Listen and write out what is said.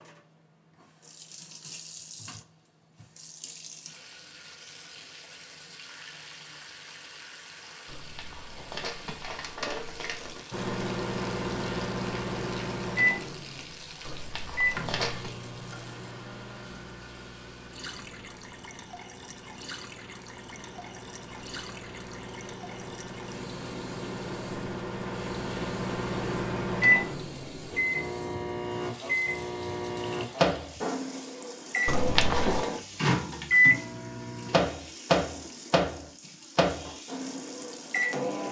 (no speech)